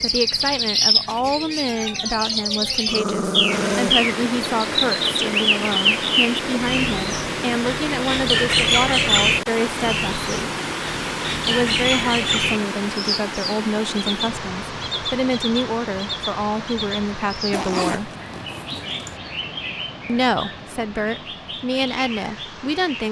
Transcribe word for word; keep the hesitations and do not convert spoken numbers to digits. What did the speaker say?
but the excitement of all the men about him was contagious, and presently he saw Kurt standing alone, Hinch behind him, and looking at one of the distant waterfalls very steadfastly. It was very hard for some of them to give up their old notions and customs, but it meant a new order for all who were in the pathway of the war. "No," said Bert. "Me and Edna, we don't think